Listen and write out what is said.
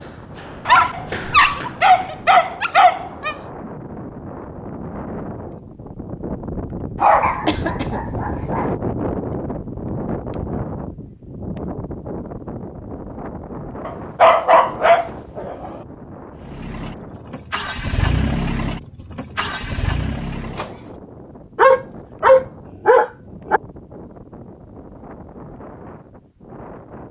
(no speech)